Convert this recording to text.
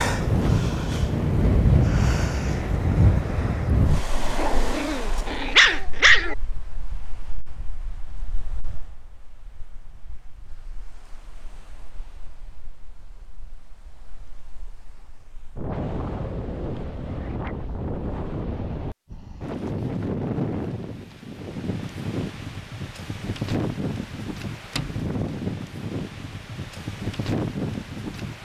(no speech)